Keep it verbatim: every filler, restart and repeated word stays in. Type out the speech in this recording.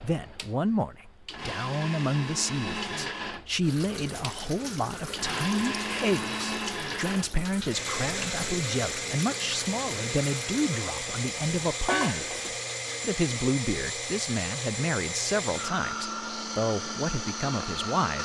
Then, one morning, down among the seaweeds, she laid a whole lot of tiny eggs, transparent as crab-apple jelly and much smaller than a dewdrop on the end of a pine leaf. With his blue beard, this man had married several times, though what had become of his wives